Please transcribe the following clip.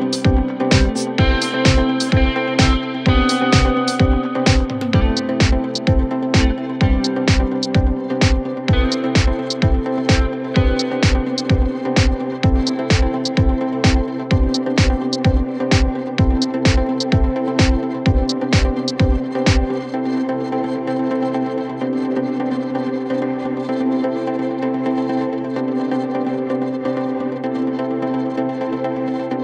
(no speech)